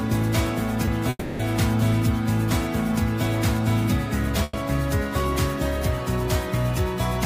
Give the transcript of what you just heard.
(no speech)